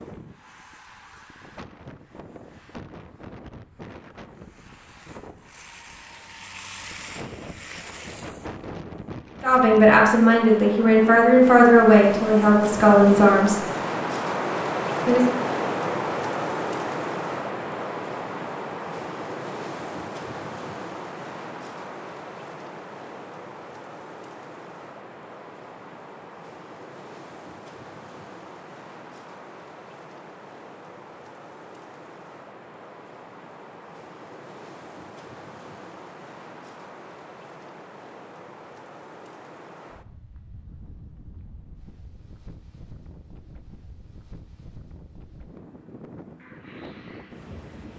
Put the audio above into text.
Sobbing but absent-mindedly, he ran farther and farther away until he held the skull in his arms.